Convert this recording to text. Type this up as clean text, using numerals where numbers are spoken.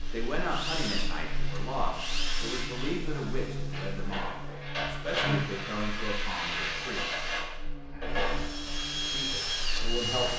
They went out hunting at night and were lost. It was believed that a witch had led them off, especially if they fell into a pond or a creek. Jesus, it would help